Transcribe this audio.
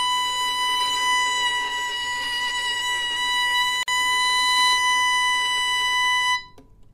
(no speech)